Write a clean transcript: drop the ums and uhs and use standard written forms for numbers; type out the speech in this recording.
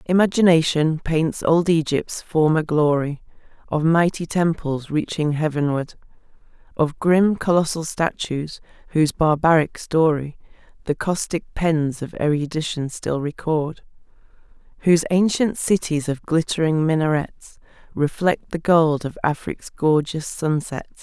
Imagination paints old Egypt's former glory, of mighty temples reaching heavenward, of grim colossal statues whose barbaric story the caustic pens of erudition still record, whose ancient cities of glittering minarets reflect the gold of Africa's gorgeous sunsets.